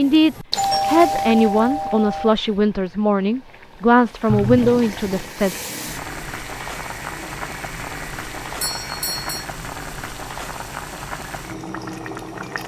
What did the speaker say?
Indeed, had anyone, on a slushy winter's morning, glanced from a window into the